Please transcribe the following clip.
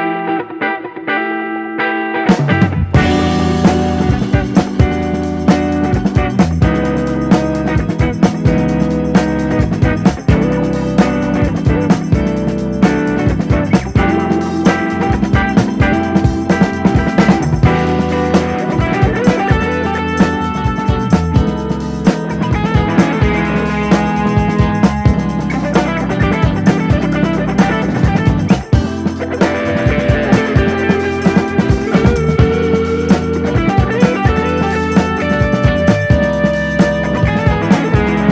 (no speech)